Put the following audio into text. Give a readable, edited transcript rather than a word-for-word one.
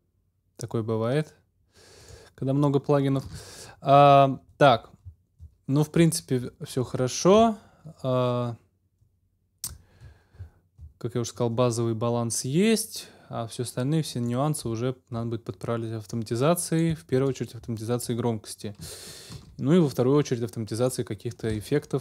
Такое бывает, когда много плагинов. Так, ну, в принципе, все хорошо. Как я уже сказал, базовый баланс есть, а все остальные, все нюансы уже надо будет подправить автоматизацией. В первую очередь, автоматизации громкости. Ну и во вторую очередь, автоматизации каких-то эффектов,